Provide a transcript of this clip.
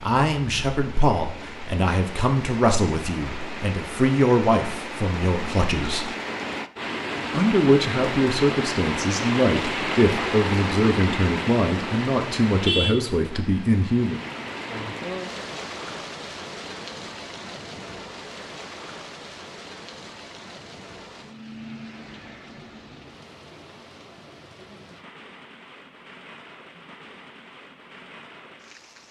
I am Shepherd Paul, and I have come to wrestle with you, and to free your wife from your clutches. Under which happier circumstances you might, if of an observing turn of mind, and not too much of a housewife to be inhuman.